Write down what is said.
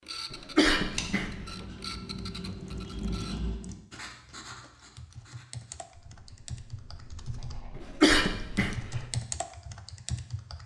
(no speech)